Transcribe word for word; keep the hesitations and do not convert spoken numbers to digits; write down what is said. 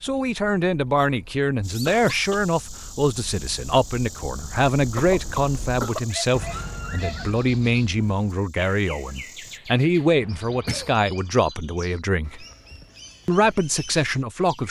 So we turned into Barney Kiernan's, and there, sure enough, was the citizen up in the corner, having a great confab with himself and that bloody mangy mongrel Gary Owen, and he waiting for what the sky would drop in the way of drink. In rapid succession, a flock of